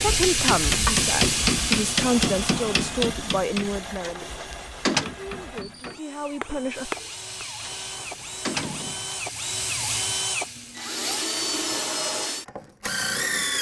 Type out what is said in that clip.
Let him come, he said, with his countenance still distorted by inward merriment. To see how we punish a...